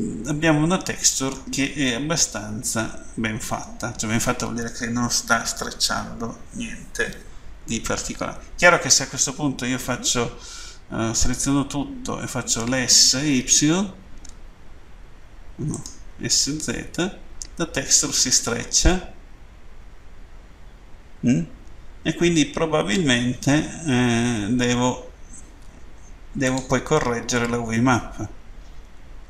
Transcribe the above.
Abbiamo una texture che è abbastanza ben fatta, cioè ben fatta vuol dire che non sta strecciando niente di particolare. Chiaro che se a questo punto io faccio seleziono tutto e faccio l'S Y, no, SZ, la texture si streccia e quindi probabilmente devo poi correggere la UV map.